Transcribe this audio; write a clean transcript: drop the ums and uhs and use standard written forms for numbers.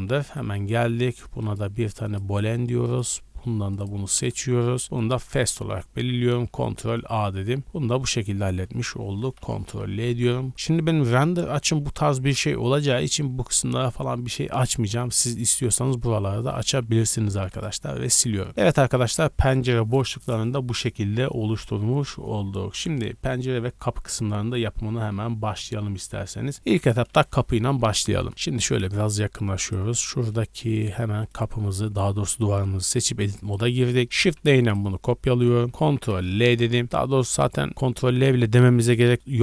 Hemen geldik. Buna da bir tane boolean diyoruz. Bundan da bunu seçiyoruz. Bunu da fast olarak belirliyorum. Ctrl A dedim. Bunu da bu şekilde halletmiş olduk. Ctrl L diyorum. Şimdi benim render açım bu tarz bir şey olacağı için bu kısımlara falan bir şey açmayacağım. Siz istiyorsanız buraları da açabilirsiniz arkadaşlar ve siliyorum. Evet arkadaşlar, pencere boşluklarını da bu şekilde oluşturmuş olduk. Şimdi pencere ve kapı kısımlarında yapımını hemen başlayalım isterseniz. İlk etapta kapıyla başlayalım. Şimdi şöyle biraz yakınlaşıyoruz. Şuradaki hemen kapımızı, daha doğrusu duvarımızı seçip edit moda girdik. Shift L ile bunu kopyalıyorum. Ctrl L dedim. Daha doğrusu zaten Ctrl L bile dememize gerek yok.